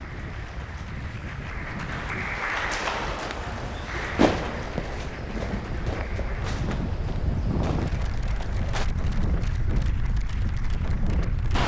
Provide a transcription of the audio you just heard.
(no speech)